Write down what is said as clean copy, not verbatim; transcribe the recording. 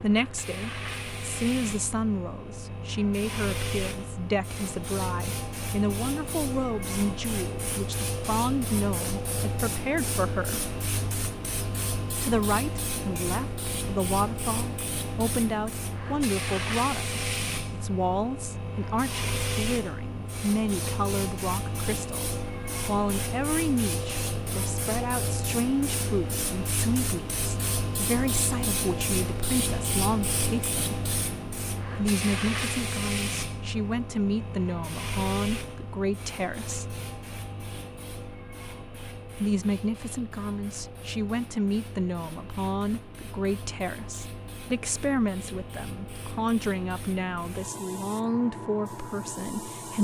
The next day, as soon as the sun rose, she made her appearance decked as a bride in the wonderful robes and jewels which the fond gnome had prepared for her. To the right and left of the waterfall opened out wonderful grottos, its walls and arches glittering many-colored rock crystals, while in every niche were spread out strange fruits and sweetmeats, the very sight of which made the princess long to taste them. In these magnificent gardens, she went to meet the gnome upon the great terrace. It experiments with them, conjuring up now this longed-for person